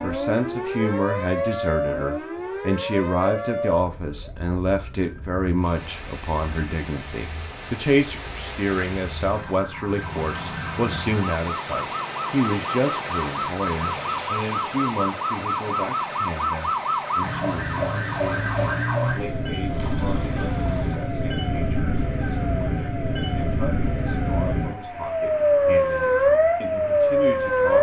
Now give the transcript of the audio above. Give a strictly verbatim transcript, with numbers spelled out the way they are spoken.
Her sense of humor had deserted her, and she arrived at the office and left it very much upon her dignity. The chaser, steering a southwesterly course, was soon out of sight. He was just her employer, and in a few months he would go back to Canada, and she was not going to take a pocket features and cut his scar from his pocket, and, and he continued to talk